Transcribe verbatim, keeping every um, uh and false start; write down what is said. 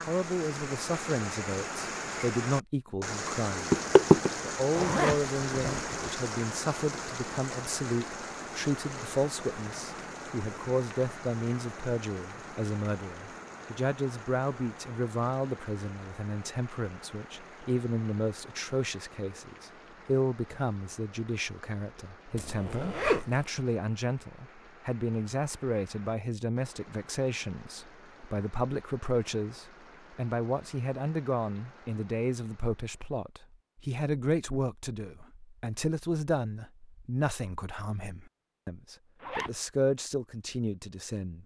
Horrible as were the sufferings of it, they did not equal his crime. The old law of England, which had been suffered to become absolute, treated the false witness, who had caused death by means of perjury, as a murderer. The judges browbeat and reviled the prisoner with an intemperance which, even in the most atrocious cases, ill becomes the judicial character. His temper, naturally ungentle, had been exasperated by his domestic vexations, by the public reproaches, and by what he had undergone in the days of the Popish plot. He had a great work to do, and till it was done, nothing could harm him. But the scourge still continued to descend.